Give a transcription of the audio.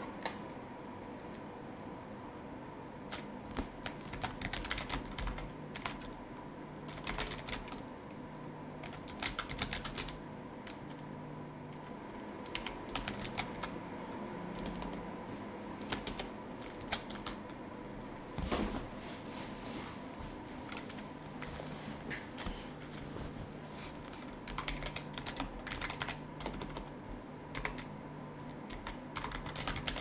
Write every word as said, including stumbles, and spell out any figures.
(no speech)